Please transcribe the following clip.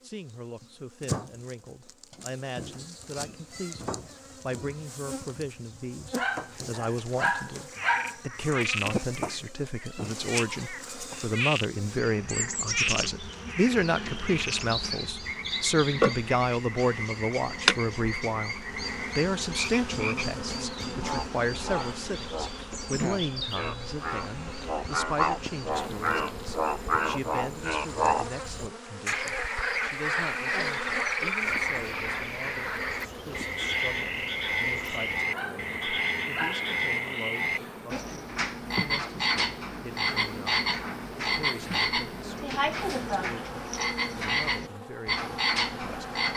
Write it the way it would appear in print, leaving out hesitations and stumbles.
Seeing her look so thin and wrinkled, I imagined that I could please her by bringing her a provision of bees, as I was wont to do. It carries an authentic certificate of its origin, for the mother invariably occupies it. These are not capricious mouthfuls, serving to beguile the boredom of the watch for a brief while. They are substantial repasts, which require several sittings. When laying time is at hand, the spider changes her residence. She abandons her bed in excellent condition. She does not return, even so does the mother person struggle and will try to take away. The bees contain a low, cluster, and nest is hidden from the eye. It carries an authentic certificate of its origin, and the mother invariably